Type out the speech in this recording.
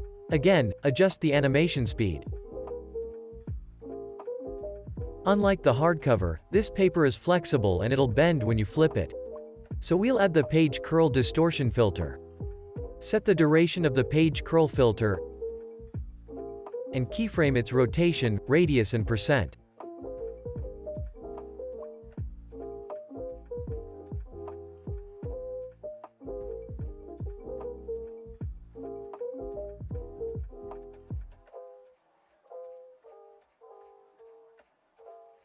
Again, adjust the animation speed. Unlike the hardcover, this paper is flexible and it'll bend when you flip it. So we'll add the page curl distortion filter. Set the duration of the page curl filter and keyframe its rotation, radius and percent.